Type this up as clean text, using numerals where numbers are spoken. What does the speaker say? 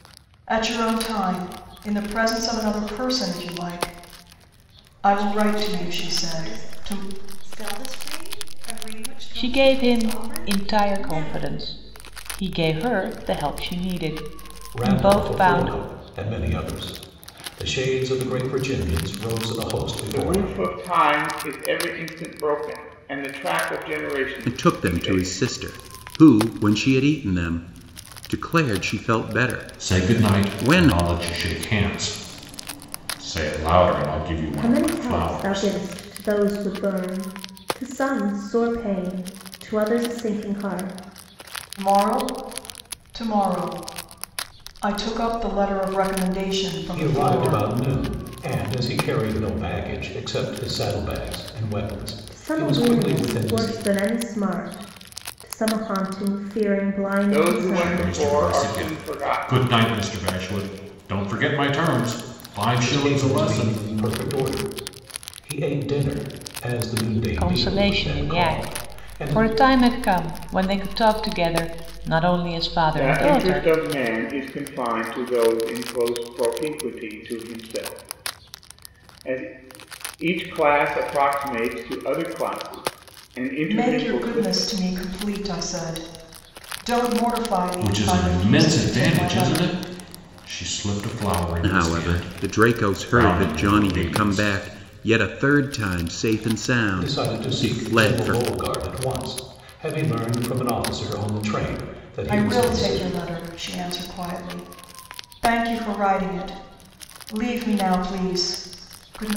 At your own time, in the presence of another person if you like. I will write to you, she said. She gave him entire confidence. He gave her the help she needed. And both found and many others. The shades of the great Virginians rose in a host before him. The roof of time is every instant broken, and the track of generations. And took them to his sister, who, when she had eaten them, declared she felt better. Say goodnight, and I'll let you shake hands. Say it louder, and I'll give you one of my flowers. How many thou givest to those who burn, to some sore pain, to others a sinking heart. Tomorrow. I took up the letter of recommendation from the floor. He arrived about noon, and as he carried no baggage except his saddlebags and weapons, he was quickly within worse than any smart. To some a haunting, fearing, blind. Those who went before are soon forgotten. Good night, Mr. Bashwood. Don't forget my terms. 5 shillings a lesson. Perfect order. He ate dinner as the noonday consolation in the act. For a time had come when they could talk together, not only as father and daughter. The interest of man is confined to those in close propinquity to himself. As each class approximates to other classes, make your goodness to me complete, I said. Don't mortify me. Which is an immense advantage, isn't it? She slipped a flower in his hand. However, the Dracos heard that Johnny had come back yet a third time, safe and sound. He fled for Beauregard at once, having learned from an officer on the train that he was... I will take your letter, she answered quietly. Thank you for writing it. Leave me now, please.